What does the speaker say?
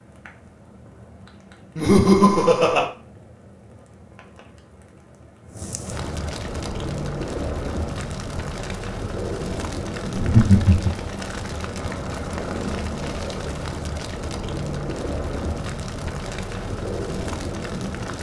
(no speech)